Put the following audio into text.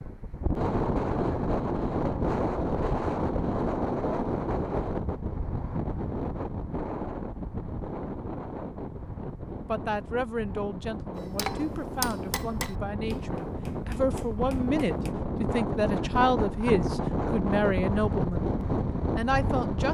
But that reverend old gentleman was too profound a flunkey by nature, ever for 1 minute to think that a child of his could marry a nobleman, and I felt just